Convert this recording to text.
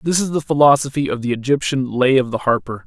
This is the philosophy of the Egyptian Lay of the Harper.